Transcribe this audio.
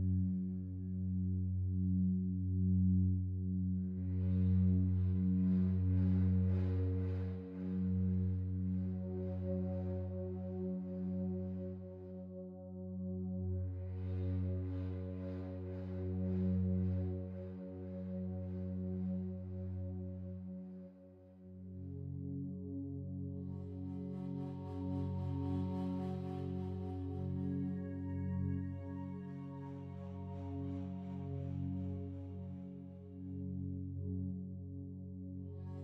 (no speech)